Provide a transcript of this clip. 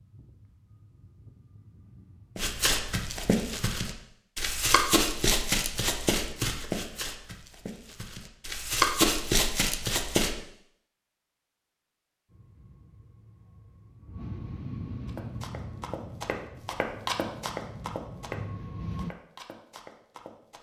(no speech)